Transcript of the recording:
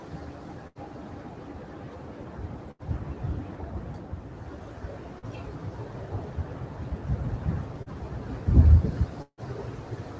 (no speech)